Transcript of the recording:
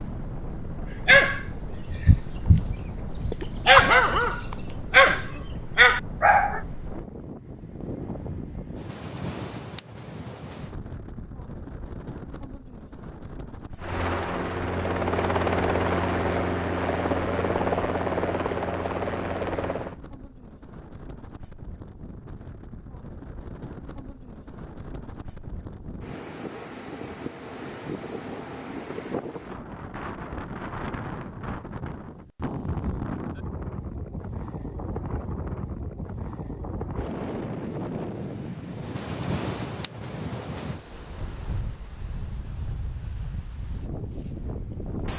(no speech)